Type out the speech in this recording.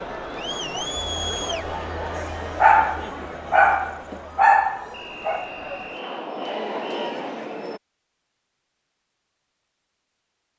(no speech)